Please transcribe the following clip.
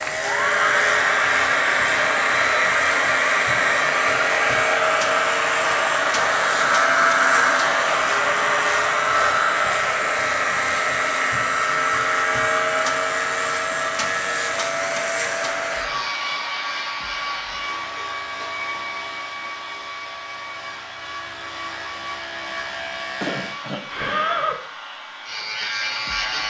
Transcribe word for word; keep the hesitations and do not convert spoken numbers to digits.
(no speech)